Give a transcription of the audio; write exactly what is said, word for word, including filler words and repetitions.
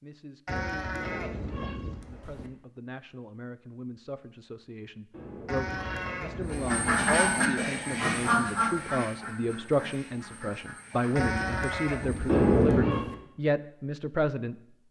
Missus Karen, the president of the National American Women's Suffrage Association, wrote, Mister Milan calls to the attention of the nation the true cause of the obstruction and suppression by women in pursuit of their political liberty. Yet, Mister President,